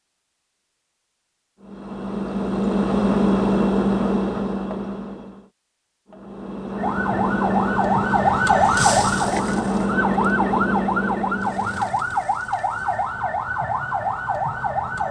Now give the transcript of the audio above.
(no speech)